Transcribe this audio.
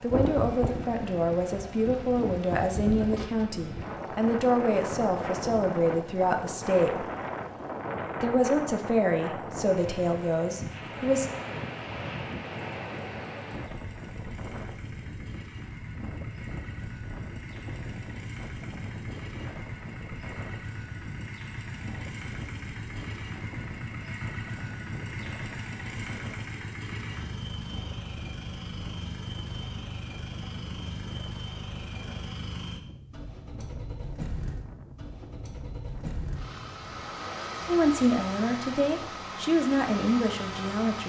The window over the front door was as beautiful a window as any in the county, and the doorway itself was celebrated throughout the state. There was once a fairy, so the tale goes, who was Anyone seen Eleanor today? She was not in English or geometry.